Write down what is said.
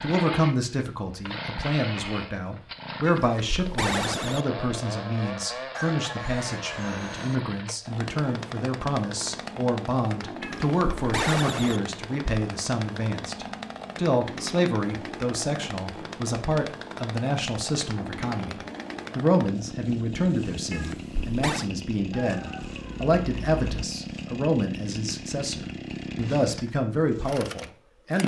To overcome this difficulty, a plan was worked out, whereby ship owners and other persons of means furnished the passage money to immigrants in return for their promise, or bond, to work for a term of years to repay the sum advanced. Still, slavery, though sectional, was a part of the national system of economy. The Romans, having returned to their city, and Maximus being dead, elected Avitus, a Roman, as his successor, who thus became very powerful, and